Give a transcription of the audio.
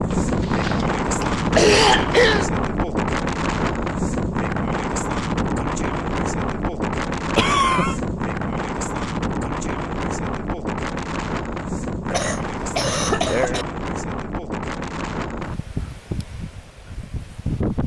(no speech)